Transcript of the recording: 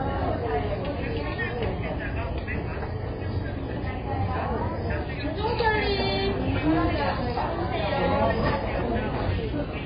(no speech)